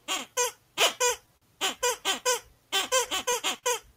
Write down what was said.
(no speech)